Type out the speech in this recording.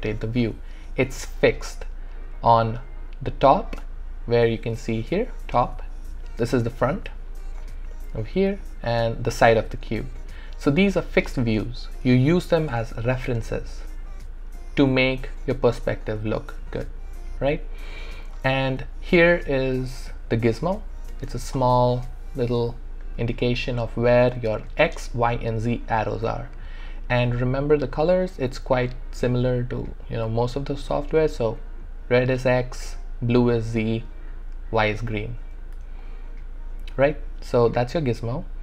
rotate the view. It's fixed on the top, where you can see here, top. This is the front over here and the side of the cube. So these are fixed views. You use them as references to make your perspective look good, right? And here is the gizmo. It's a small little indication of where your X, Y, and Z arrows are. And remember the colors, it's quite similar to most of the software. So red is X, blue is Z, Y is green, right? So that's your gizmo.